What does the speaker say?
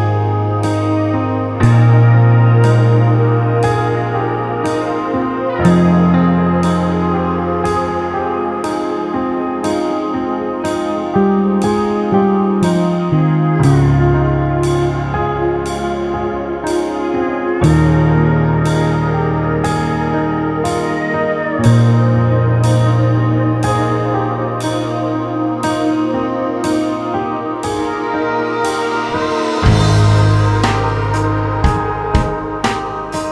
(no speech)